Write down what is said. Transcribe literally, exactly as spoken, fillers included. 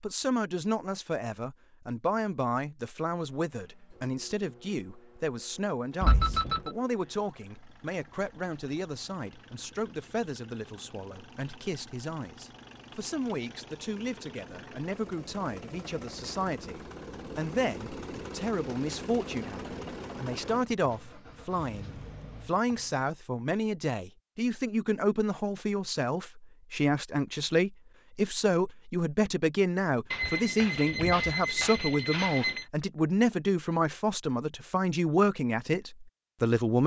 But summer does not last forever, and by and by the flowers withered, and instead of dew there was snow and ice. But while they were talking, Maia crept round to the other side and stroked the feathers of the little swallow and kissed his eyes. For some weeks the two lived together and never grew tired of each other's society. And then a terrible misfortune happened, and they started off flying, flying south for many a day. "Do you think you can open the hole for yourself?" she asked anxiously. "If so, you had better begin now, for this evening we are to have supper with the mole, and it would never do for my foster mother to find you working at it." The little woman